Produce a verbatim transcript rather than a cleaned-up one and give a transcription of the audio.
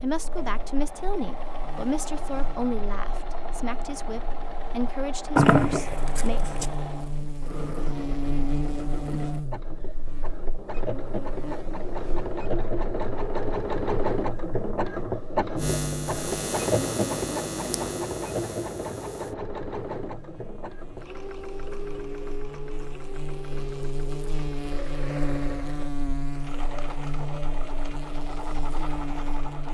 I must go back to Miss Tilney. But Mister Thorpe only laughed, smacked his whip, encouraged his horse. Make